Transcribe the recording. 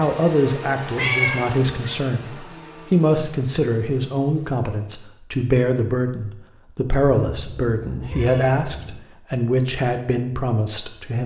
How others acted was not his concern. He must consider his own competence to bear the burden, the perilous burden he had asked and which had been promised to him.